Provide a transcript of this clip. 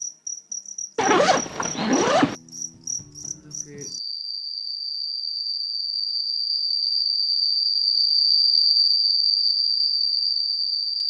(no speech)